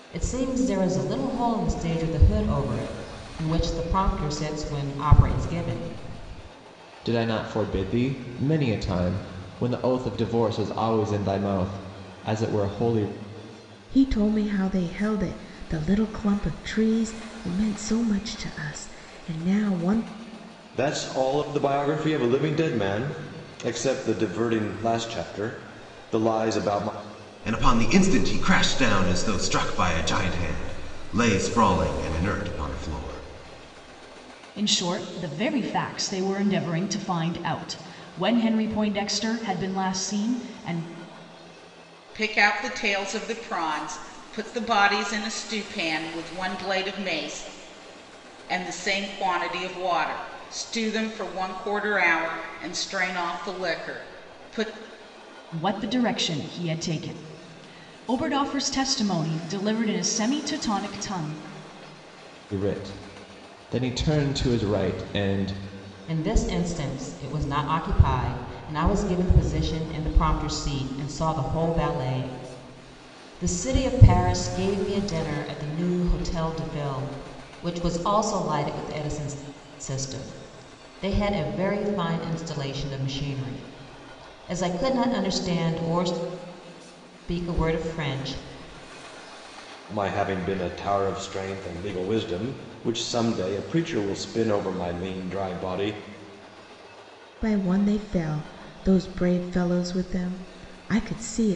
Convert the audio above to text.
It seems there is a little hole in the stage with a hood over it, in which the prompter sits when opera is given. Did I not forbid thee, many a time, when the oath of divorce was always in thy mouth, as it were holy? He told me how they held it, the little clump of trees. It meant so much to us, and now one... That's all of the biography of a living dead man, except the diverting last chapter, the lies about my... And upon the instant he crashed down as though struck by a giant hand, lay sprawling and inert upon the floor. In short, the very facts they were endeavoring to find out. When Henry Poindexter had been last seen, and... Pick out the tails of the prawns, put the bodies in a stewpan with 1 blade of mace, and the same quantity of water. Stew them for 1/4 hour, and strain off the liquor. What the direction he had taken. Oberdoffer's testimony, delivered in a semi-Teutonic tongue. He writ. Then he turned to his right, and... In this instance, it was not occupied, and I was given position in the prompter's seat and saw the whole ballet. The city of Paris gave me a dinner at the new Hotel de Ville, which was also lighted with Edison's system. They had a very fine installation of machinery. As I could not understand or speak a word of French, my having been a tower of strength and legal wisdom, which someday a preacher will spin over my lean, dry body. By one they fell, those brave fellows with them. I could see it.